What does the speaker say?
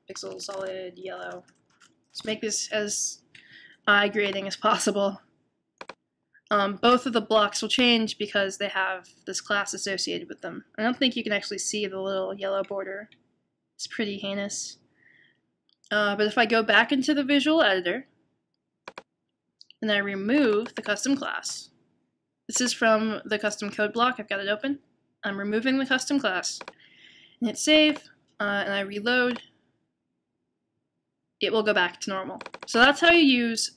pixel solid yellow. Let's make this as eye grading as possible. Both of the blocks will change because they have this class associated with them. I don't think you can actually see the little yellow border. It's pretty heinous. But if I go back into the visual editor and I remove the custom class, this is from the custom code block. I've got it open. I'm removing the custom class and hit save and I reload. It will go back to normal. So that's how you use